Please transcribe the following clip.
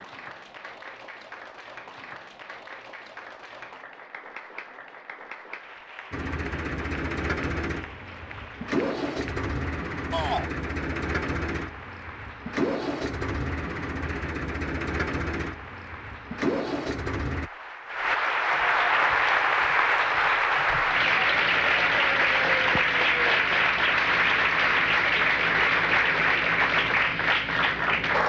(no speech)